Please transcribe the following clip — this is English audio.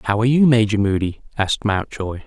"How are you, Major Moody?" asked Mountjoy.